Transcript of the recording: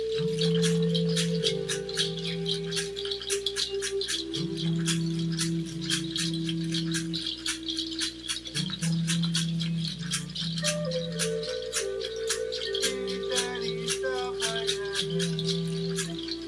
(no speech)